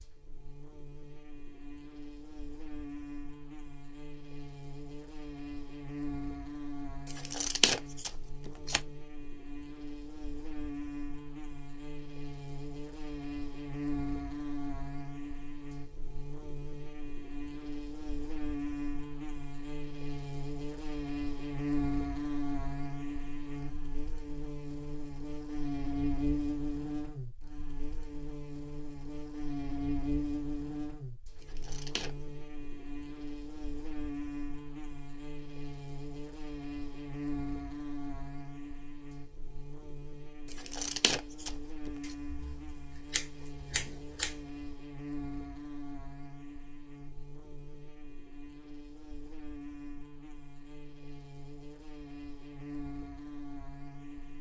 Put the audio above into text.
(no speech)